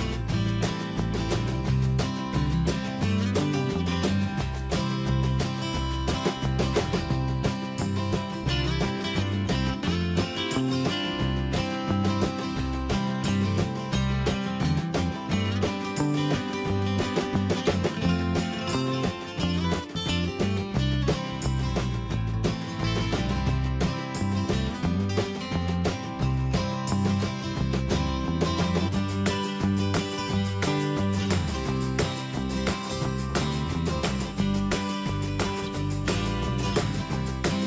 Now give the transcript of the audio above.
(no speech)